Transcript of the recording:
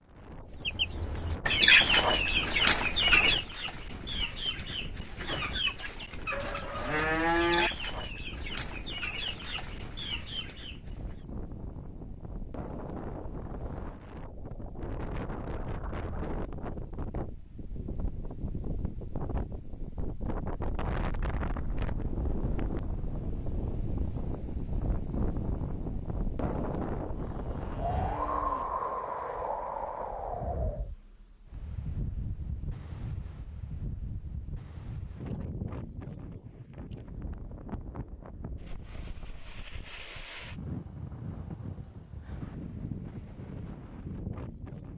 (no speech)